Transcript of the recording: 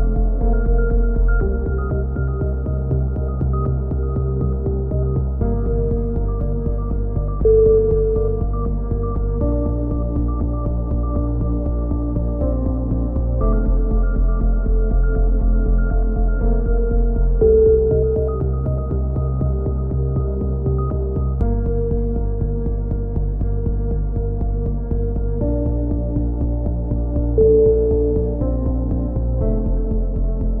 (no speech)